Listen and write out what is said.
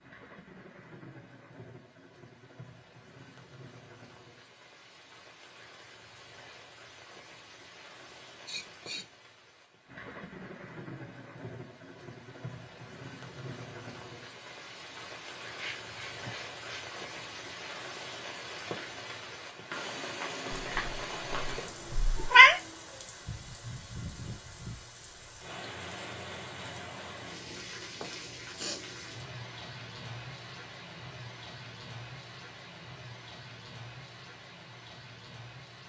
(no speech)